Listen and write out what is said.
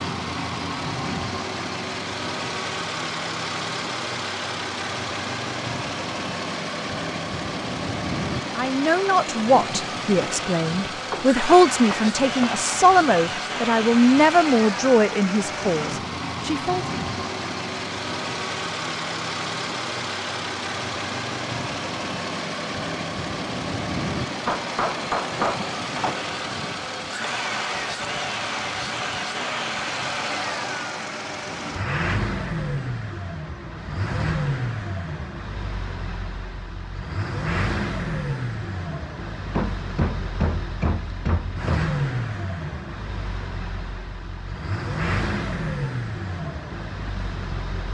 I know not what, he exclaimed, withholds me from taking a solemn oath that I will never more draw it in his cause. She faltered.